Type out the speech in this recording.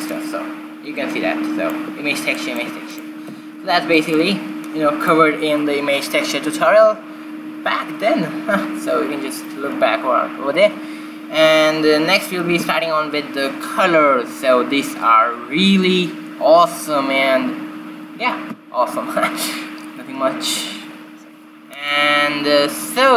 stuff. So you can see that. So image texture. So that's basically, you know, covered in the image texture tutorial back then. So you can just look backward over there. And next we'll be starting on with the colors. So these are really awesome, and yeah, awesome. Nothing much. And so